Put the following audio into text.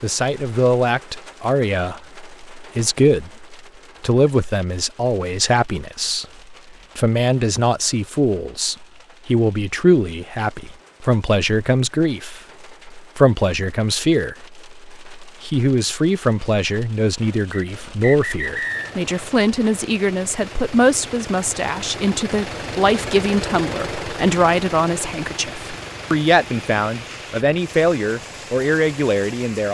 The sight of the elect Arya is good. To live with them is always happiness. If a man does not see fools, he will be truly happy. From pleasure comes grief. From pleasure comes fear. He who is free from pleasure knows neither grief nor fear. Major Flint, in his eagerness, had put most of his mustache into the life-giving tumbler and dried it on his handkerchief. Yet been found of any failure or irregularity in their